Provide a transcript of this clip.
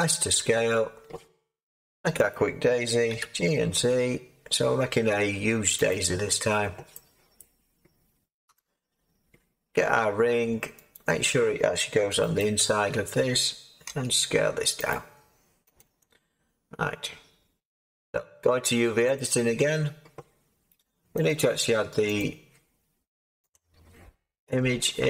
S to scale, make our quick daisy, GNC, so we're making a huge daisy this time. Get our ring, make sure it actually goes on the inside of this, and scale this down. Right, so go to UV editing again. We need to actually add the image in.